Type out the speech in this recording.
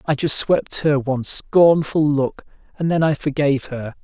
I just swept her one scornful look, and then I forgave her.